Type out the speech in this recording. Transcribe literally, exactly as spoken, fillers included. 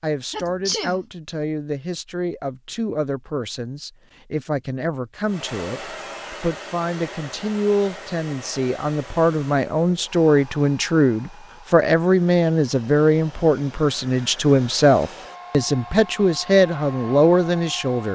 I have started out to tell you the history of two other persons, if I can ever come to it, but find a continual tendency on the part of my own story to intrude, for every man is a very important personage to himself. His impetuous head hung lower than his shoulders.